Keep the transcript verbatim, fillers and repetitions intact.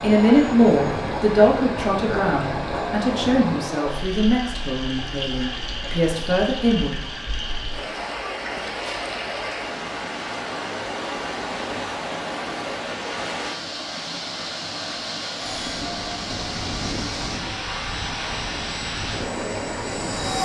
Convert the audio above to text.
In a minute more, the dog had trotted round and had shown himself through the next hole in the paling, pierced further inward.